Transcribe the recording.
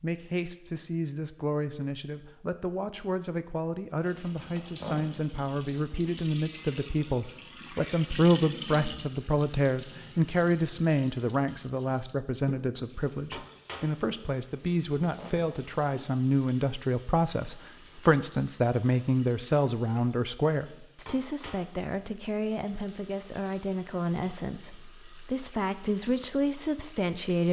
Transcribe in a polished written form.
Make haste to seize this glorious initiative. Let the watchwords of equality, uttered from the heights of science and power, be repeated in the midst of the people. Let them thrill the breasts of the proletaires, and carry dismay into the ranks of the last representatives of privilege. In the first place, the bees would not fail to try some new industrial process, for instance, that of making their cells round or square. To suspect that urticaria and pemphigus are identical in essence. This fact is richly substantiated